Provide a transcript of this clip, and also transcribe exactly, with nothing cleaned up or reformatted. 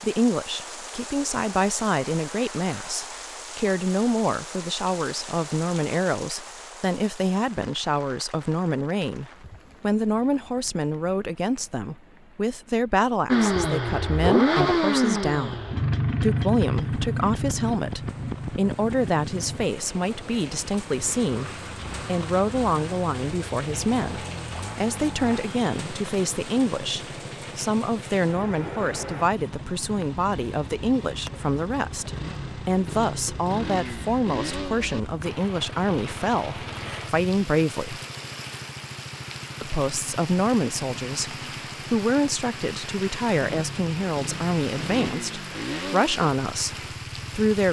The English, keeping side by side in a great mass, cared no more for the showers of Norman arrows than if they had been showers of Norman rain. When the Norman horsemen rode against them, with their battle axes they cut men and horses down. Duke William took off his helmet, in order that his face might be distinctly seen, and rode along the line before his men. As they turned again to face the English, some of their Norman horse divided the pursuing body of the English from the rest, and thus all that foremost portion of the English army fell, fighting bravely. The posts of Norman soldiers, who were instructed to retire as King Harold's army advanced, rush on us through their